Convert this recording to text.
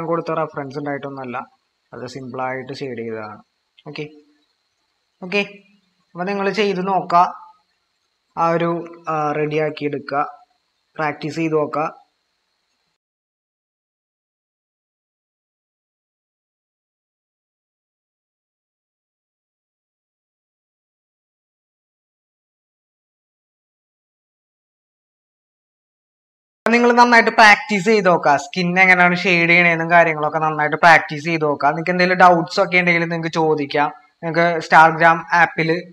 കൊടുത്ത റെഫറൻസ് ഉണ്ടായിട്ടൊന്നുമല്ല, അത് സിമ്പിളായിട്ട് ഷെയ്ഡ് ചെയ്തതാണ്. ഓക്കെ അപ്പോൾ നിങ്ങൾ ചെയ്ത് നോക്കുക, ആ ഒരു റെഡിയാക്കി എടുക്കുക, പ്രാക്ടീസ് ചെയ്ത് നോക്കുക. നിങ്ങൾ നന്നായിട്ട് പ്രാക്ടീസ് ചെയ്ത് നോക്കുക, സ്കിൻ എങ്ങനെയാണ് ഷെയ്ഡ് ചെയ്യണേന്നും കാര്യങ്ങളൊക്കെ നന്നായിട്ട് പ്രാക്ടീസ് ചെയ്ത് നോക്കുക. നിങ്ങൾക്ക് എന്തെങ്കിലും ഡൗട്ട്സ് ഒക്കെ ഉണ്ടെങ്കിൽ നിങ്ങൾക്ക് ചോദിക്കാം. നിങ്ങൾക്ക് ഇൻസ്റ്റാഗ്രാം ആപ്പിൽ